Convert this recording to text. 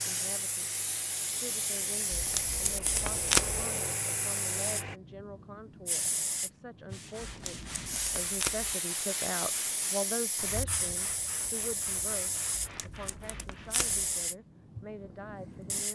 inhabitants stood at their windows, and they crossed the corners upon the legs and general contour of such unfortunates as necessity took out, while those pedestrians who would converse, upon catching sight of each other, made a dive for the nearest